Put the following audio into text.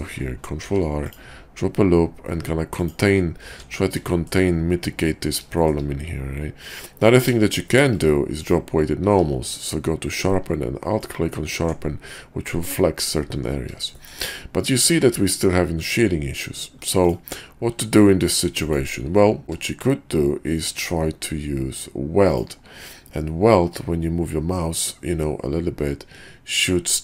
here, Control R, drop a loop, and kind of try to mitigate this problem in here, right? The other thing that you can do is drop weighted normals. So go to sharpen and out-click on sharpen, which will flex certain areas. But you see that we're still having shading issues. So what to do in this situation? Well, what you could do is try to use weld. And weld, when you move your mouse, a little bit, should